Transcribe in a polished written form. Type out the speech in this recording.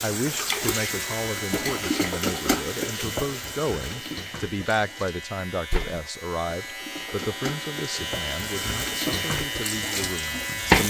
I wished to make a call of importance in the neighborhood and proposed going, to be back by the time Dr. S. arrived, but the friends of the sick man would not suffer me to leave the room.